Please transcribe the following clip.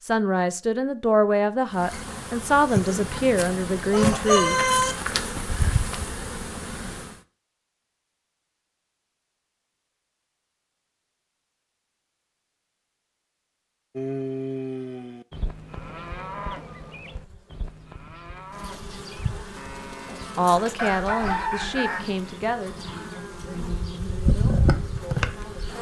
Sunrise stood in the doorway of the hut and saw them disappear under the green tree. All the cattle and the sheep came together.